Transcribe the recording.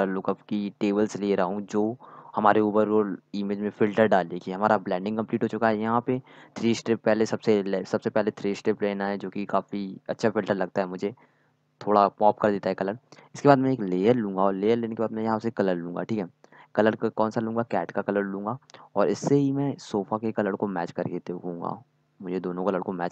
Lookup की tables ले रहा हूँ जो हमारे ओवरऑल इमेज में फ़िल्टर डालेगी। हमारा ब्लेंडिंग कंप्लीट हो चुका है। यहाँ पे 3 स्टेप पहले सबसे पहले 3 स्टेप लेना है, जो कि काफ़ी अच्छा फ़िल्टर लगता है मुझे, थोड़ा पॉप कर देता है कलर। इसके बाद मैं एक लेयर लूँगा और लेयर लेने के बाद मैं यहाँ से कलर लूँगा। ठीक है, कलर का कौन सा लूँगा? कैट का कलर लूँगा और इससे ही मैं सोफ़ा के कलर को मैच करके देखूँगा। मुझे दोनों कलर को मैच